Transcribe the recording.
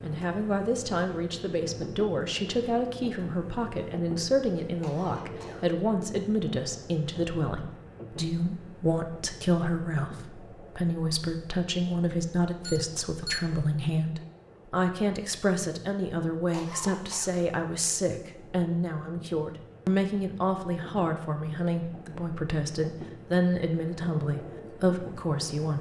and having by this time reached the basement door, she took out a key from her pocket and, inserting it in the lock, at once admitted us into the dwelling. "Do you want to kill her, Ralph?" Penny whispered, touching one of his knotted fists with a trembling hand. "I can't express it any other way except to say I was sick, and now I'm cured." "You're making it awfully hard for me, honey," the boy protested, then admitted humbly, "Of course you want